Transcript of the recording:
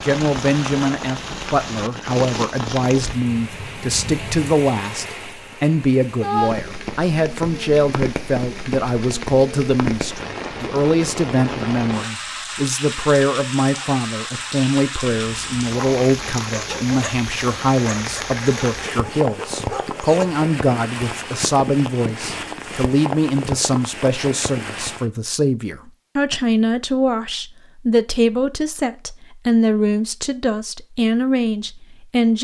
General Benjamin F. Butler, however, advised me to stick to the last and be a good lawyer. I had from childhood felt that I was called to the ministry. The earliest event of memory is the prayer of my father at family prayers in the little old cottage in the Hampshire Highlands of the Berkshire Hills, calling on God with a sobbing voice to lead me into some special service for the Savior. Our china to wash, the table to set, and the rooms to dust and arrange, and